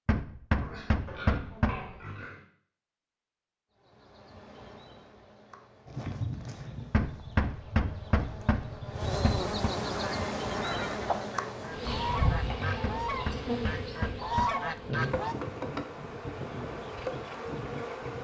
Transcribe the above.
(no speech)